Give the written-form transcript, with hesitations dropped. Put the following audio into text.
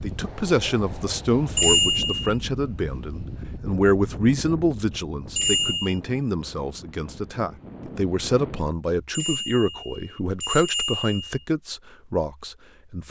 They took possession of the stone fort which the French had abandoned, and where with reasonable vigilance they could maintain themselves against attack. They were set upon by a troop of Iroquois who had crouched behind thickets, rocks, and